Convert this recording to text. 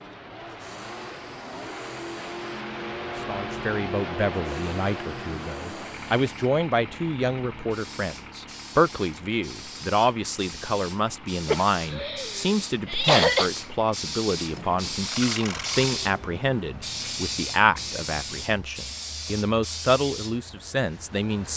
Scott's ferry boat Beverly a night or two ago, I was joined by two young reporter friends. Berkeley's view, that obviously the color must be in the mind, seems to depend for its plausibility upon confusing the thing apprehended with the act of apprehension. In the most subtle elusive sense, they mean